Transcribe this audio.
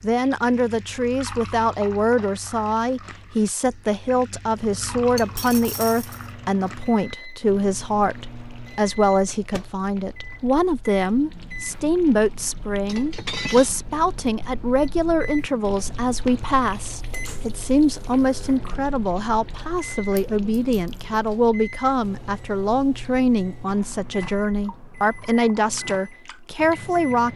Then under the trees, without a word or sigh, he set the hilt of his sword upon the earth and the point to his heart, as well as he could find it. One of them, Steamboat Spring, was spouting at regular intervals as we passed. It seems almost incredible how passively obedient cattle will become after long training on such a journey. Sharp in a duster, carefully rock